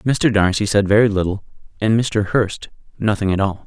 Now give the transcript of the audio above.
Mr. Darcy said very little, and Mr. Hurst nothing at all.